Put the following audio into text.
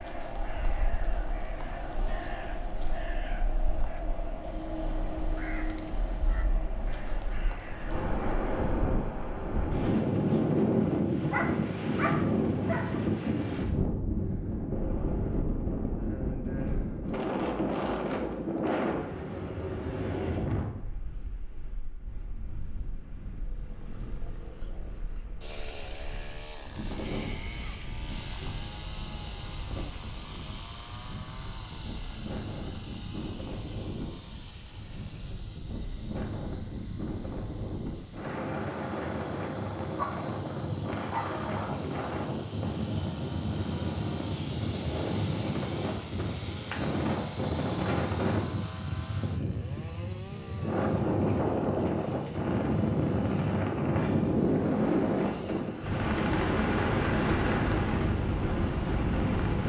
(no speech)